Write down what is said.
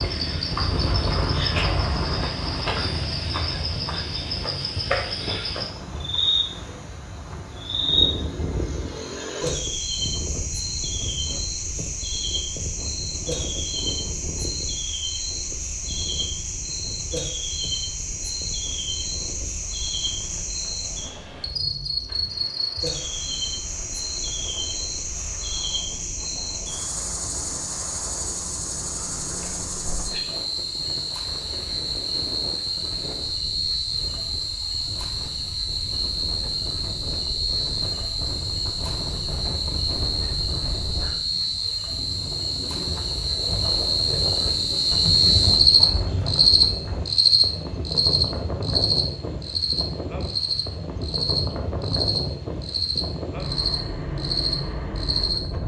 (no speech)